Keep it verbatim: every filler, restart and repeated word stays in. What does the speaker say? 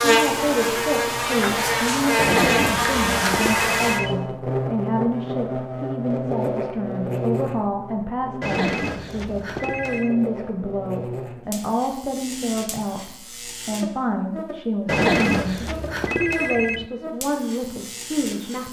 and having a ship even its at the stern overhaul and pass them with as fair a wind as could blow, and all setting sails out, and find she was nothing. Here waves was one little huge